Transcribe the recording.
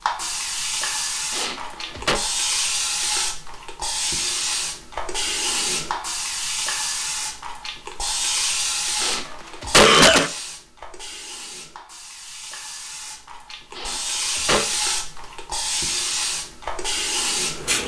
(no speech)